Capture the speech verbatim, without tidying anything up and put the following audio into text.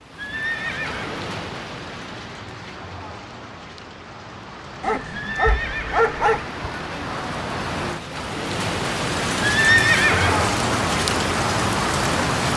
(no speech)